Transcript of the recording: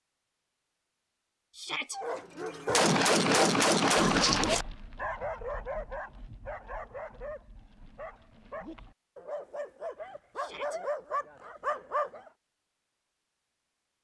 Shit! Shit!